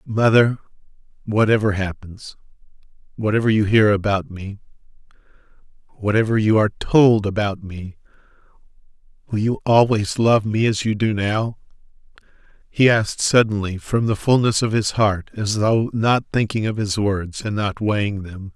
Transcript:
Mother, whatever happens, whatever you hear about me, whatever you are told about me, will you always love me as you do now? He asked suddenly from the fullness of his heart, as though not thinking of his words and not weighing them.